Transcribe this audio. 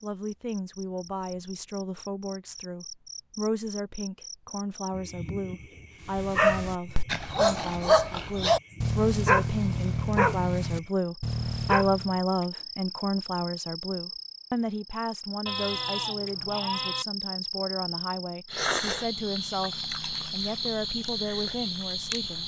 Lovely things we will buy as we stroll the faubourgs through. Roses are pink, cornflowers are blue. I love my love. Cornflowers are blue. Roses are pink and cornflowers are blue. I love my love, and cornflowers are blue. When that he passed one of those isolated dwellings which sometimes border on the highway, he said to himself, and yet there are people there within who are sleeping.